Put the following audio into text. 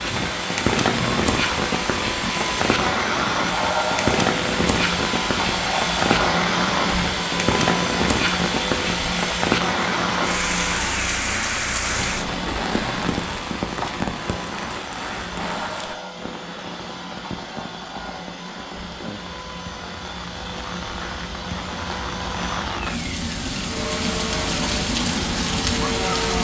(no speech)